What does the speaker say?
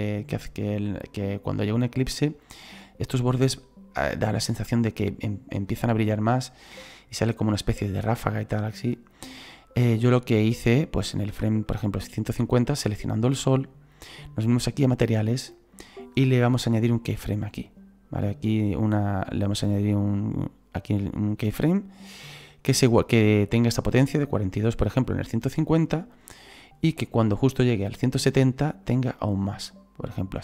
que cuando llega un eclipse, estos bordes da la sensación de que empiezan a brillar más y sale como una especie de ráfaga y tal así. Yo lo que hice, pues en el frame, por ejemplo, 150, seleccionando el sol, nos venimos aquí a materiales y le vamos a añadir un keyframe aquí, ¿vale? Aquí le vamos a añadir un keyframe que tenga esta potencia de 42, por ejemplo, en el 150, y que cuando justo llegue al 170 tenga aún más, por ejemplo,